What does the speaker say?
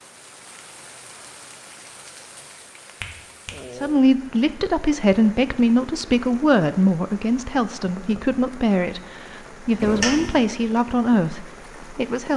Suddenly lifted up his head and begged me not to speak a word more against Helston. He could not bear it. If there was one place he loved on earth, it was Helston.